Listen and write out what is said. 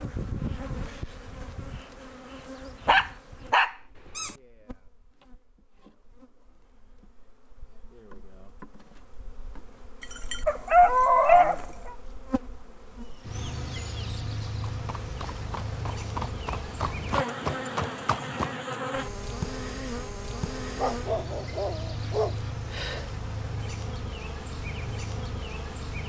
There we go.